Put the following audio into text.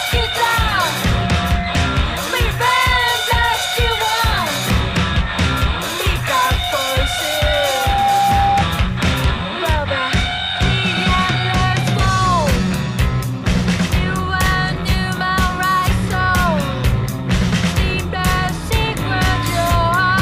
(no speech)